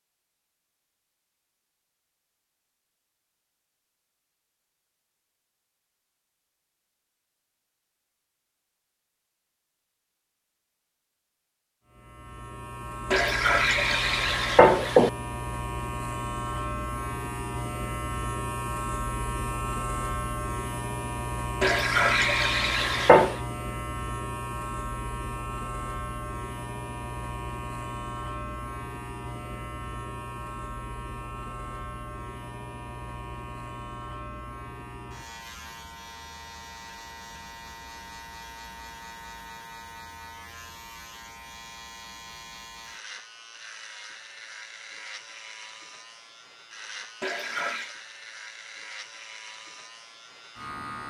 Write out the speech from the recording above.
(no speech)